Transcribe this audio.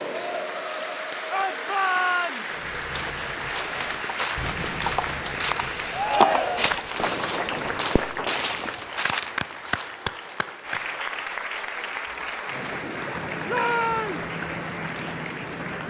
(no speech)